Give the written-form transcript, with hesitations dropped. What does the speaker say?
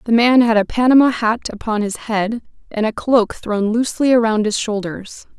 The man had a Panama hat upon his head and a cloak thrown loosely around his shoulders.